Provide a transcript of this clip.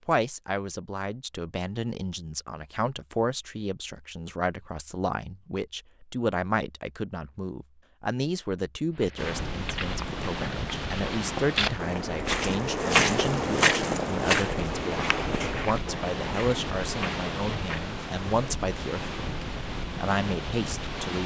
Twice I was obliged to abandon engines on account of forest-tree obstructions right across the line, which, do what I might, I could not move. And these were the two bitterest incidents of the pilgrimage, and at least 30 times I exchanged an engine connection when other trains blocked, once by the hellish arson of my own hand, and once by the earthquake, and I made haste to leave